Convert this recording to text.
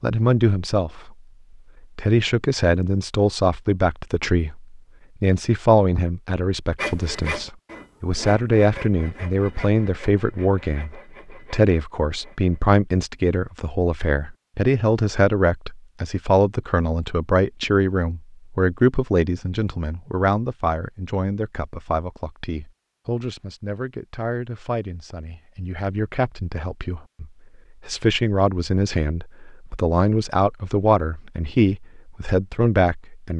Let him undo himself." Teddy shook his head and then stole softly back to the tree, Nancy following him at a respectful distance. It was Saturday afternoon, and they were playing their favorite war game, Teddy, of course, being prime instigator of the whole affair. Teddy held his head erect as he followed the colonel into a bright, cheery room, where a group of ladies and gentlemen were round the fire enjoying their cup of 5 o'clock tea. "Soldiers must never get tired of fighting, Sonny, and you have your captain to help you." His fishing rod was in his hand, but the line was out of the water, and he, with head thrown back and